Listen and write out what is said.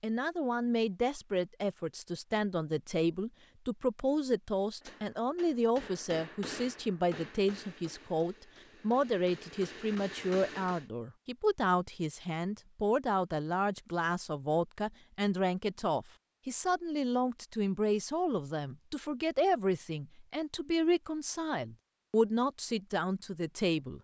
Another one made desperate efforts to stand on the table to propose a toast, and only the officer, who seized him by the tails of his coat, moderated his premature ardor. He put out his hand, poured out a large glass of vodka, and drank it off. He suddenly longed to embrace all of them, to forget everything, and to be reconciled. He would not sit down to the table.